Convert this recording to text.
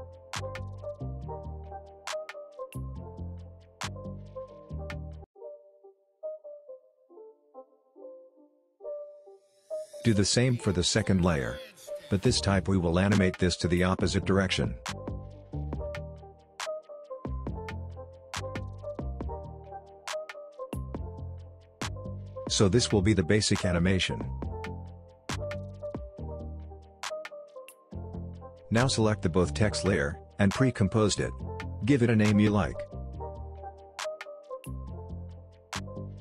Do the same for the second layer. But this time we will animate this to the opposite direction. So this will be the basic animation. Now select the both text layer, and pre-composed it. Give it a name you like.